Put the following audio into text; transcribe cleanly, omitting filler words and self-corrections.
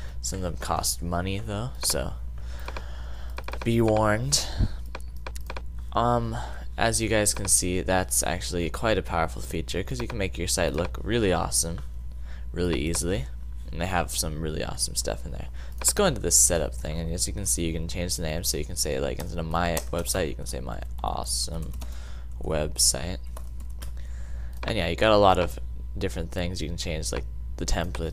Some of them cost money though, so be warned. As you guys can see, that's actually quite a powerful feature because you can make your site look really awesome really easily, and they have some really awesome stuff in there. Let's go into this setup thing, and as you can see, you can change the name, so you can say, like, instead of my website, you can say my awesome website. And yeah, you got a lot of different things you can change, like the template